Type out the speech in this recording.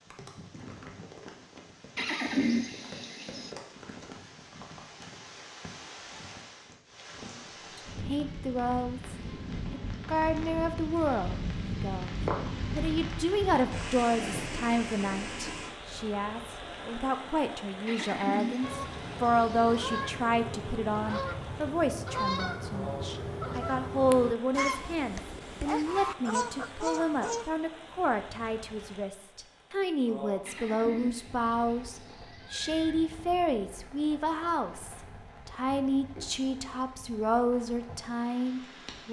Hate the rose, the gardener of the world, he goes. What are you doing out of doors this time of the night? She asked, without quite her usual arrogance, for although she tried to put it on, her voice trembled too much. I got hold of one of his hands, and he left me to pull him up, found a cord tied to his wrist. Tiny woods below whose boughs shady fairies weave a house. Tiny treetops rose or thyme